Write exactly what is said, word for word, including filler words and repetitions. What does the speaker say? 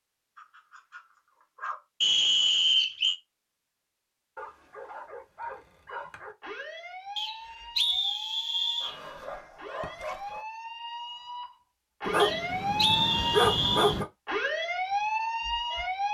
(no speech)